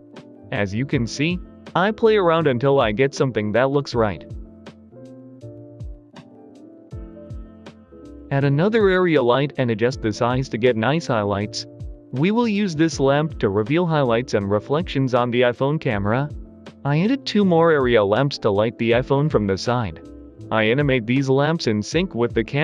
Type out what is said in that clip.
As you can see, I play around until I get something that looks right. Add another area light and adjust the size to get nice highlights. We will use this lamp to reveal highlights and reflections on the iPhone camera. I added 2 more area lamps to light the iPhone from the side. I animate these lamps in sync with the camera.